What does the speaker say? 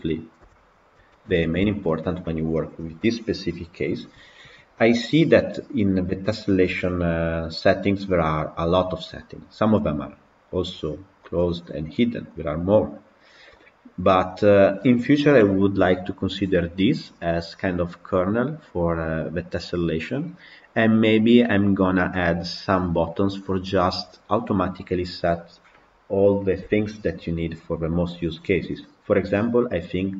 the main important when you work with this specific case. I see that in the tessellation settings there are a lot of settings. Some of them are also closed and hidden. There are more. But in future I would like to consider this as kind of kernel for the tessellation, and maybe I'm gonna add some buttons for just automatically set all the things that you need for the most use cases. For example, I think